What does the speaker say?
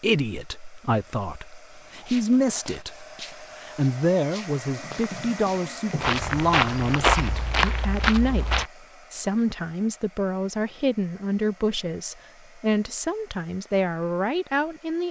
Idiot, I thought. He's missed it. And there was his $50 suitcase lying on the seat. At night. Sometimes the burrows are hidden under bushes, and sometimes they are right out in the